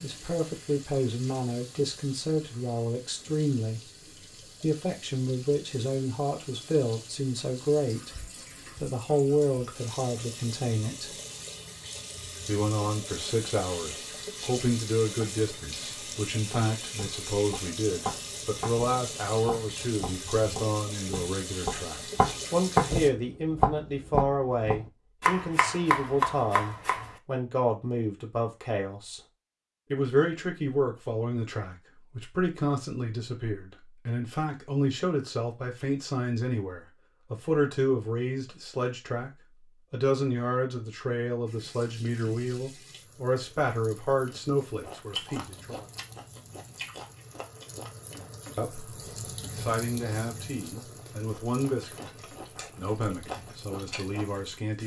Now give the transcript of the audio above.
This perfectly posed manner disconcerted Raoul extremely. The affection with which his own heart was filled seemed so great that the whole world could hardly contain it. We went on for 6 hours, hoping to do a good distance, which in fact I suppose we did. But for the last hour or two we pressed on into a regular track. One could hear the infinitely far away, inconceivable time when God moved above chaos. It was very tricky work following the track, which pretty constantly disappeared, and in fact only showed itself by faint signs anywhere. A foot or two of raised sledge track, a dozen yards of the trail of the sledge meter wheel, or a spatter of hard snowflakes where feet had trod. Up, deciding to have tea, and with one biscuit, no pemmican, so as to leave our scanty